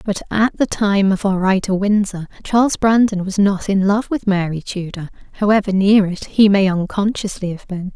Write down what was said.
But at the time of our ride to Windsor, Charles Brandon was not in love with Mary Tudor, however near it he may unconsciously have been.